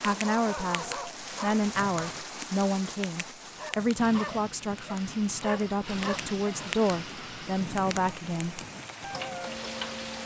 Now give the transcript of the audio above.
Half an hour passed, then an hour; no one came. Every time the clock struck, Fantine started up and looked towards the door, then fell back again.